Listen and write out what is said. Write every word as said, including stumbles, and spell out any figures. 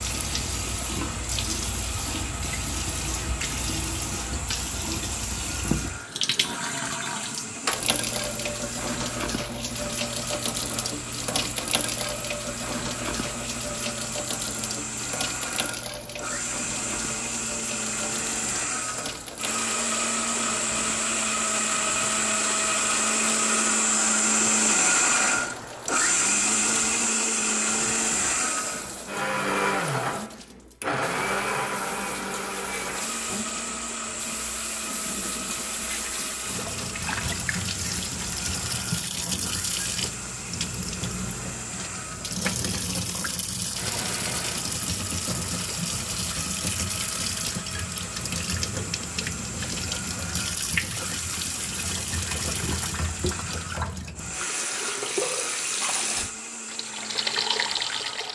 (no speech)